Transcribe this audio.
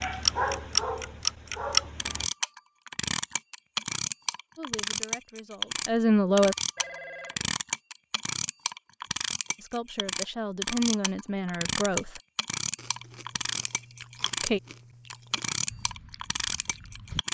Is a direct result, as in the lowest sculpture of the shell, depending on its manner of growth.